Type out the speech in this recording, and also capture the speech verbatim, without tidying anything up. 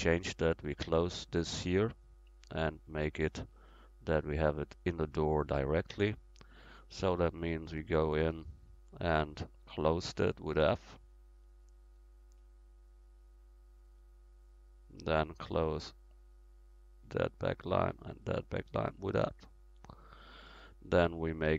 change that, we close this here and make it that we have it in the door directly. So that means we go in and close that with F. Then close that back line and that back line with F. Then we make